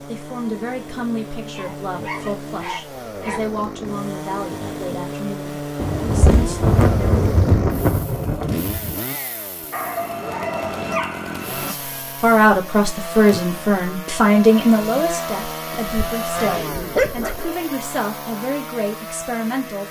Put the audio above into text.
They formed a very comely picture of love at full flush as they walked along the valley that late afternoon. The sun slowly far out across the firs and fern, finding in the lowest depth a deeper still, and proving herself a very great experimental